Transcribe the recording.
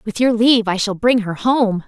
With your leave, I shall bring her home.